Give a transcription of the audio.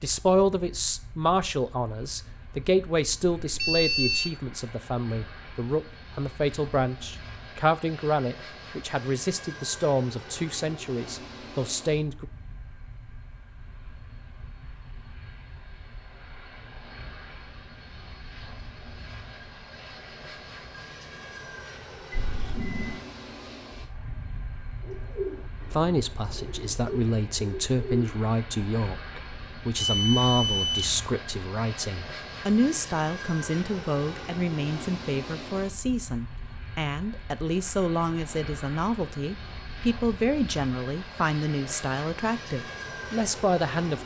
Despoiled of its martial honors, the gateway still displayed the achievements of the family, the rook and the fatal branch, carved in granite, which had resisted the storms of 2 centuries, though stained finest passage is that relating Turpin's ride to York, which is a marvel of descriptive writing. A new style comes into vogue and remains in favor for a season, and, at least so long as it is a novelty, people very generally find the new style attractive. Less by the hand of